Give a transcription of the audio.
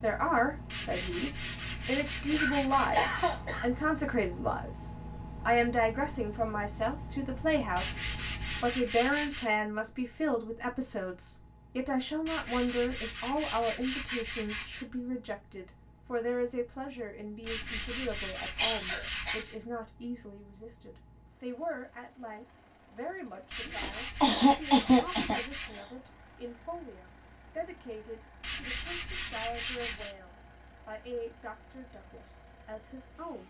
There are, said he, inexcusable lies, and consecrated lies. I am digressing from myself to the playhouse, but a barren plan must be filled with episodes. Yet I shall not wonder if all our invitations should be rejected, for there is a pleasure in being considerable at home, which is not easily resisted. They were, at length, very much surprised to see a common edition of it in folio, dedicated to the Princess Dowager of Wales, by a Dr. Douglas, as his own.